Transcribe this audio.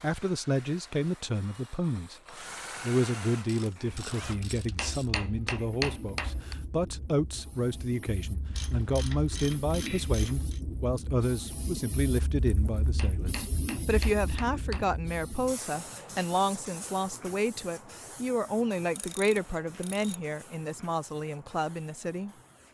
After the sledges came the turn of the ponies. There was a good deal of difficulty in getting some of them into the horse box, but Oates rose to the occasion and got most in by persuasion, whilst others were simply lifted in by the sailors. But if you have half forgotten Mariposa, and long since lost the way to it, you are only like the greater part of the men here in this mausoleum club in the city.